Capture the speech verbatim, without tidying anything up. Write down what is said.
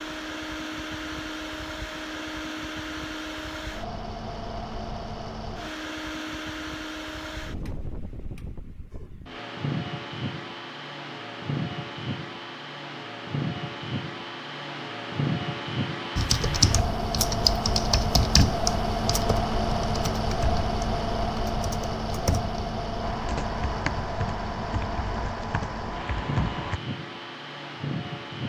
(no speech)